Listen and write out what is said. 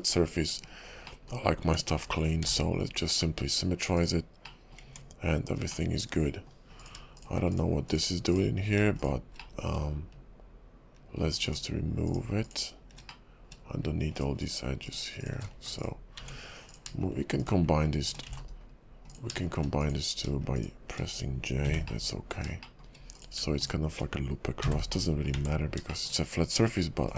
surface. I like my stuff clean, so let's just simply symmetrize it and everything is good. I don't know what this is doing here, but let's just remove it. I don't need all these edges here, so we can combine this. We can combine this too by pressing J. That's okay. So it's kind of like a loop across. Doesn't really matter because it's a flat surface, but